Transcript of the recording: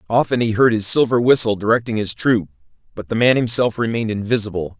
Often he heard his silver whistle directing his troop, but the man himself remained invisible,